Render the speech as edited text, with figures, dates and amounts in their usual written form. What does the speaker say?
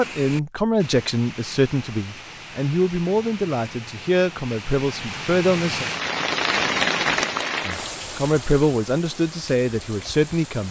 In Comrade Jackson is certain to be, and he will be more than delighted to hear Comrade Preble speak further on this. Comrade Preble was understood to say that he would certainly come.